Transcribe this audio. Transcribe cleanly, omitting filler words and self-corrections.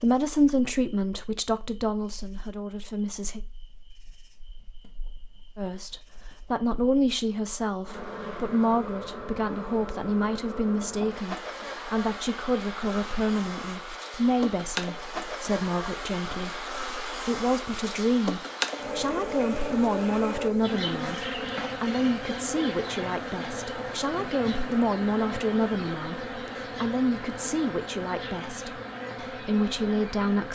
The medicines and treatment which Dr. Donaldson had ordered for Mrs. Hickman first, that not only she herself, but Margaret began to hope that he might have been mistaken, and that she could recover permanently. "Nay, Bessie," said Margaret gently, "it was but a dream. Shall I go and put them on one after another, Mamma, and then you could see which you like best? Shall I go and put them on one after another, Mamma, and then you could see which you like best?" In which he laid down